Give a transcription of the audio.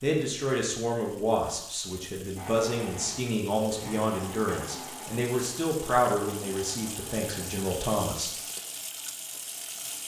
They had destroyed a swarm of wasps, which had been buzzing and stinging almost beyond endurance, and they were still prouder when they received the thanks of General Thomas.